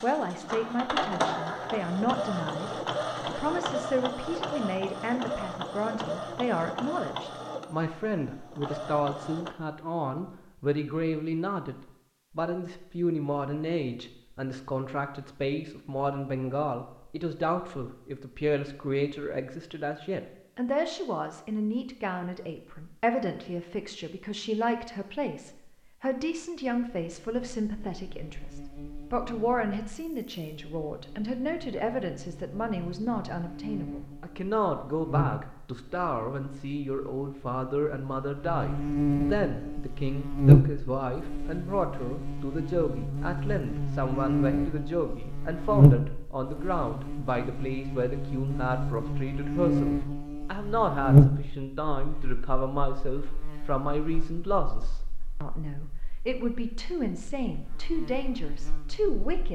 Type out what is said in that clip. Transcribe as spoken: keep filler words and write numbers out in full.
Well, I state my petition. They are not denied. The promises so repeatedly made and the patent granted, they are acknowledged. My friend, with his tall silk hat on, very gravely nodded. But in this puny modern age, and this contracted space of modern Bengal, it was doubtful if the peerless creator existed as yet. And there she was, in a neat gown and apron, evidently a fixture because she liked her place, her decent young face full of sympathetic interest. Doctor Warren had seen the change wrought, and had noted evidences that money was not unobtainable. I cannot go back to starve and see your old father and mother die. Then the king took his wife and brought her to the jogi. At length someone went to the jogi and found it on the ground by the place where the queen had prostrated herself. I have not had sufficient time to recover myself from my recent losses. Oh, no. It would be too insane, too dangerous, too wicked.